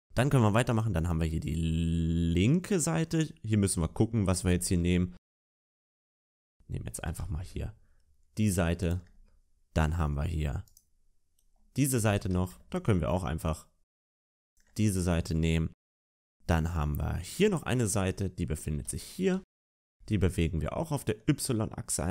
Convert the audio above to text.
Dann können wir weitermachen. Dann haben wir hier die linke Seite. Hier müssen wir gucken, was wir jetzt hier nehmen. Nehmen jetzt einfach mal hier die Seite. Dann haben wir hier diese Seite noch. Da können wir auch einfach diese Seite nehmen. Dann haben wir hier noch eine Seite, die befindet sich hier. Die bewegen wir auch auf der Y-Achse